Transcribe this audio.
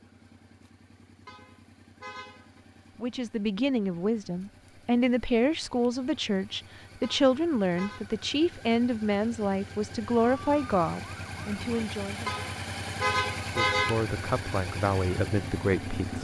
which is the beginning of wisdom. And in the parish schools of the Church, the children learned that the chief end of man's life was to glorify God and to enjoy Him. To explore the cup-like valley amid the great peaks